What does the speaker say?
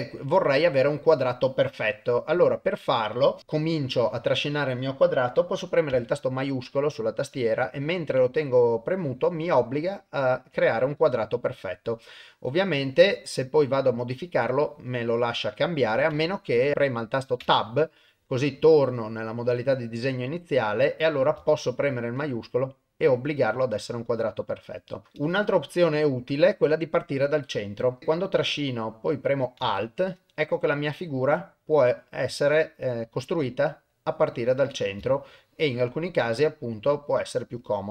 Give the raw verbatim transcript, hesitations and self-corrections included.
vorrei avere un quadrato perfetto. Allora, per farlo comincio a trascinare il mio quadrato, posso premere il tasto maiuscolo sulla tastiera e mentre lo tengo premuto mi obbliga a creare un quadrato perfetto. Ovviamente se poi vado a modificarlo me lo lascia cambiare, a meno che prema il tasto Tab, così torno nella modalità di disegno iniziale e allora posso premere il maiuscolo e obbligarlo ad essere un quadrato perfetto. Un'altra opzione utile è quella di partire dal centro. Quando trascino poi premo Alt, ecco che la mia figura può essere eh, costruita a partire dal centro e in alcuni casi appunto può essere più comodo.